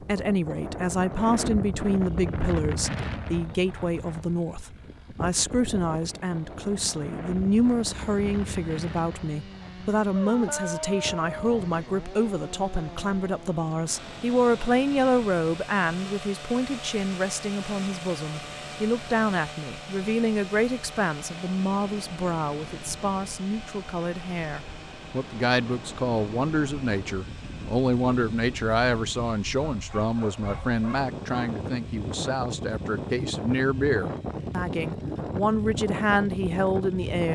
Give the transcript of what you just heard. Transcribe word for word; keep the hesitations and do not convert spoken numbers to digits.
At any rate, as I passed in between the big pillars, the gateway of the north, I scrutinized, and closely, the numerous hurrying figures about me. Without a moment's hesitation, I hurled my grip over the top and clambered up the bars. He wore a plain yellow robe, and, with his pointed chin resting upon his bosom, he looked down at me, revealing a great expanse of the marvelous brow with its sparse, neutral-colored hair. What the guidebooks call wonders of nature. The only wonder of nature I ever saw in Schoenstrom was my friend Mac trying to think he was soused after a case of near beer. Lagging, one rigid hand he held in the air.